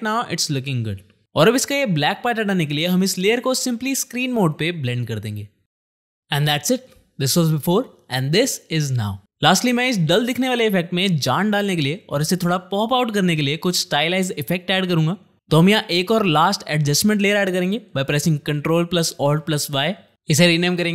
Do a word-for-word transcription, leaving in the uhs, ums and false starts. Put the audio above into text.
Now it's looking good. और अब इसका ये ब्लैक पार्ट हटाने के लिए हम इस लेयर को सिंपली स्क्रीन मोड पे ब्लेंड कर देंगे। And that's it, this was before and this is now. Lastly मैं इस डल दिखने वाले इफेक्ट में जान डालने के लिए और इसे थोड़ा पॉप आउट करने के लिए कुछ स्टाइलाइज इफेक्ट ऐड करूंगा। तो हम यहाँ एक और लास्ट एडजस्टमेंट लेयर ऐड करेंगे by pressing control plus alt plus Y. इसे रीनेम करेंगे